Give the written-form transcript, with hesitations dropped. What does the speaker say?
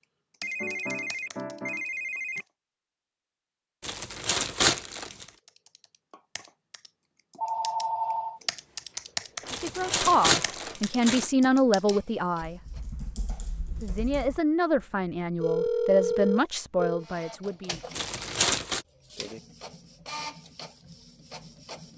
It grows tall and can be seen on a level with the eye. The zinnia is another fine annual that has been much spoiled by its would-be.